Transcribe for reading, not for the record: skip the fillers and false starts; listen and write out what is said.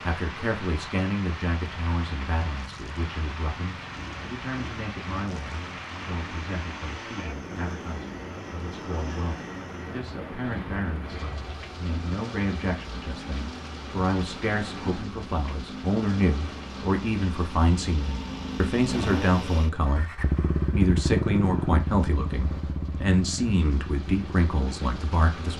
After carefully scanning the jagged towers and battlements with which it is roughened, I determined to make it my way, so it presented but a feeble advertisement of its growing wealth. This apparent barrenness made no great objection just then, for I was scarce hoping for flowers, old or new, or even for fine scenery. Their faces are doubtful in color, neither sickly nor quite healthy looking, and seamed with deep wrinkles like the bark of the